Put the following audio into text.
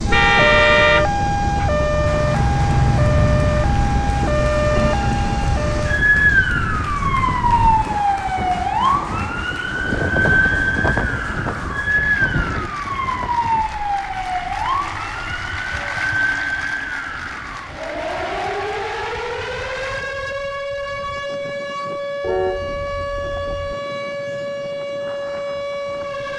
(no speech)